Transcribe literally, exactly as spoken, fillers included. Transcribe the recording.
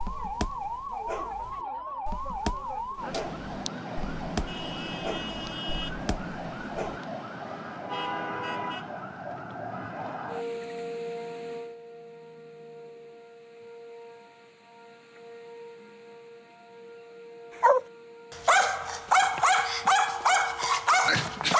(no speech)